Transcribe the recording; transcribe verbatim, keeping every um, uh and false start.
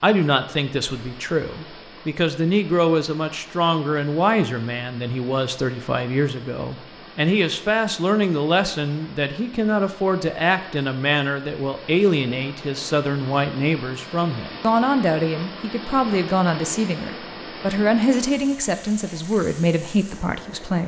I do not think this would be true, because the Negro is a much stronger and wiser man than he was thirty-five years ago, and he is fast learning the lesson that he cannot afford to act in a manner that will alienate his southern white neighbors from him. Gone on doubting him, he could probably have gone on deceiving her, but her unhesitating acceptance of his word made him hate the part he was playing.